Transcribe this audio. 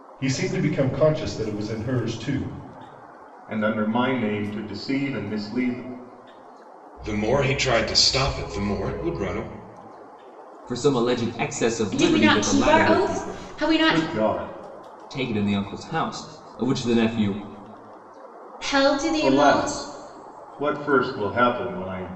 He seemed to become conscious that it was in hers too. And under my name to deceive and mislead them. The more he tried to stop it, the more it would run away. For some alleged excess of liberty. Did we not keep our oath? Have we not taken in the uncle's house, of which the nephew held to the amount? What first will happen when I